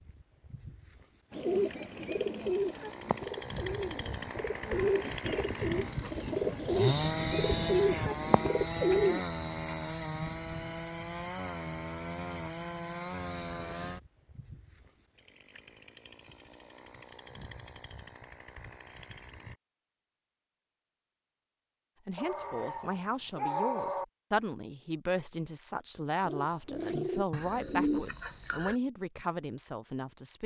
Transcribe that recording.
And henceforth my house shall be yours." Suddenly he burst into such loud laughter that he fell right backwards, and when he had recovered himself enough to speak,